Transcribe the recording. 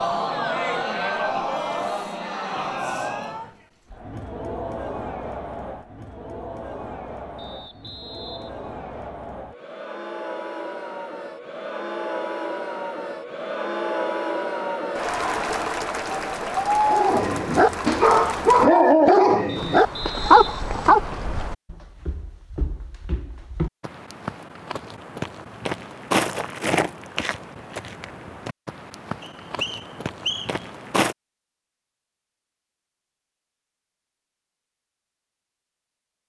(no speech)